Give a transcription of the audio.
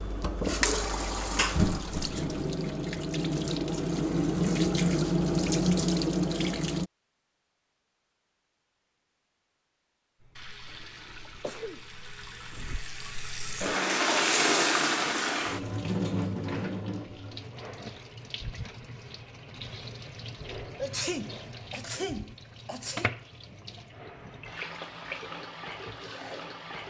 (no speech)